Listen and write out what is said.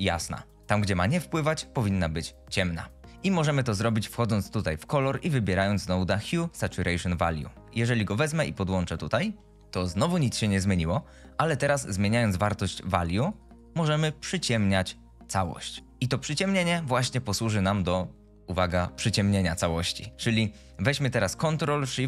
jasna. Tam, gdzie ma nie wpływać, powinna być ciemna. I możemy to zrobić wchodząc tutaj w kolor i wybierając noda Hue Saturation Value. Jeżeli go wezmę i podłączę tutaj, to znowu nic się nie zmieniło, ale teraz zmieniając wartość Value, możemy przyciemniać całość. I to przyciemnienie właśnie posłuży nam do, uwaga, przyciemnienia całości. Czyli weźmy teraz Ctrl, Shift,